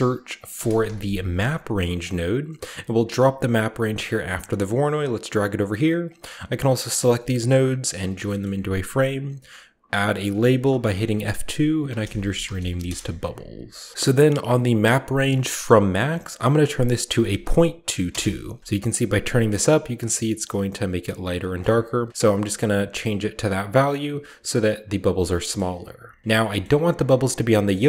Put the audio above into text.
search for the map range node, and we'll drop the map range here after the Voronoi. Let's drag it over here. I can also select these nodes and join them into a frame. Add a label by hitting F2, and I can just rename these to bubbles. So then on the map range from max, I'm going to turn this to a 0.22. So you can see by turning this up, you can see it's going to make it lighter and darker. So I'm just going to change it to that value so that the bubbles are smaller. Now I don't want the bubbles to be on the